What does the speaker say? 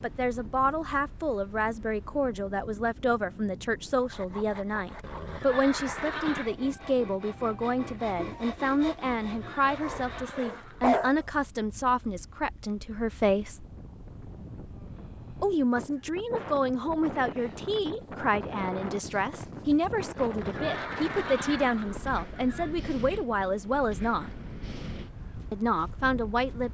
but there's a bottle half full of raspberry cordial that was left over from the church social the other night. But when she slipped into the east gable before going to bed and found that Anne had cried herself to sleep, an unaccustomed softness crept into her face. "Oh, you mustn't dream of going home without your tea," cried Anne in distress. "He never scolded a bit. He put the tea down himself and said we could wait a while as well as not." Knock found a white-lipped